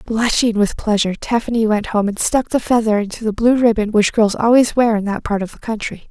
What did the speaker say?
Blushing with pleasure, Tephany went home and stuck the feather into the blue ribbon which girls always wear in that part of the country.